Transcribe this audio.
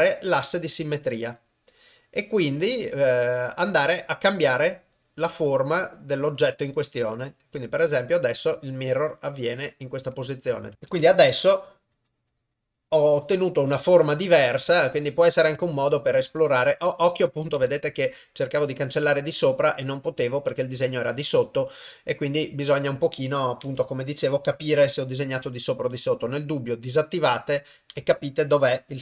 l'asse di simmetria e quindi andare a cambiare la forma dell'oggetto in questione. Quindi per esempio adesso il mirror avviene in questa posizione, quindi adesso ho ottenuto una forma diversa, quindi può essere anche un modo per esplorare. Occhio appunto, vedete che cercavo di cancellare di sopra e non potevo perché il disegno era di sotto e quindi bisogna un pochino, appunto come dicevo, capire se ho disegnato di sopra o di sotto. Nel dubbio disattivate e capite dov'è il